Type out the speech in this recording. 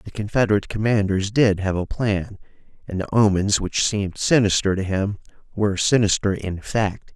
The Confederate commanders did have a plan, and the omens which seemed sinister to him were sinister in fact.